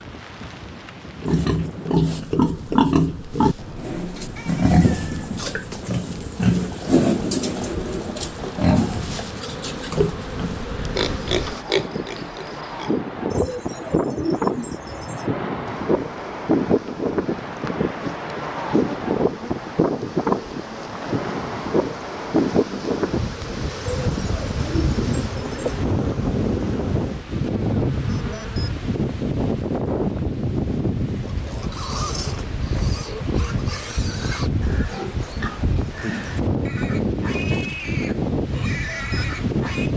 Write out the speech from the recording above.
(no speech)